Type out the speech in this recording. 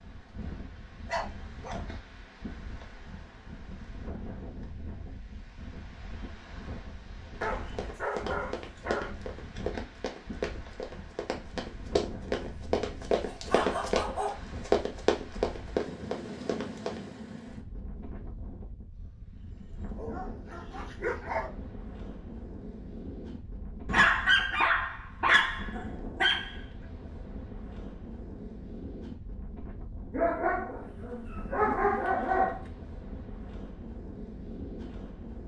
(no speech)